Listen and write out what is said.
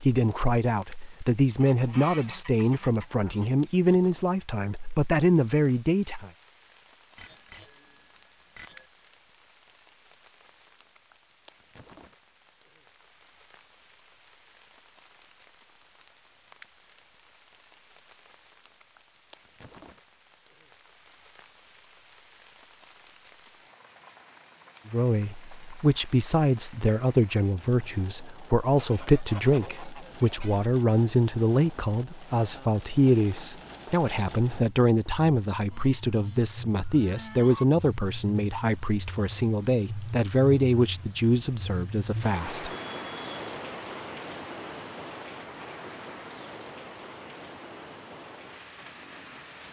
He then cried out that these men had not abstained from affronting him even in his lifetime, but that in the very daytime which, besides their other general virtues, were also fit to drink, which water runs into the lake called Asphaltiris. Now it happened that during the time of the high priesthood of this Matthias there was another person made high priest for a single day, that very day which the Jews observed as a fast.